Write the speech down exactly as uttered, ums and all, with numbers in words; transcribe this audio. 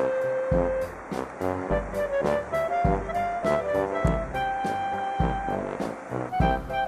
(no speech)